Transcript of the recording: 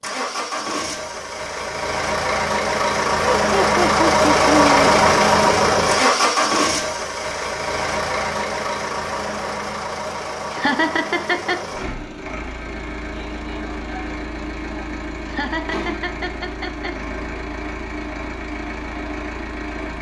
(no speech)